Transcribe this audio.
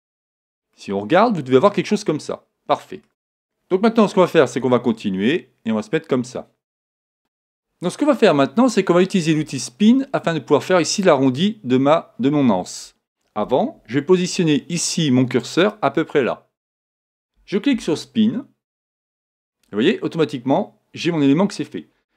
Si on regarde, vous devez avoir quelque chose comme ça. Parfait. Donc maintenant, ce qu'on va faire, c'est qu'on va continuer et on va se mettre comme ça. Donc ce qu'on va faire maintenant, c'est qu'on va utiliser l'outil Spin afin de pouvoir faire ici l'arrondi de mon anse. Avant, je vais positionner ici mon curseur à peu près là. Je clique sur Spin. Vous voyez, automatiquement, j'ai mon élément qui s'est fait.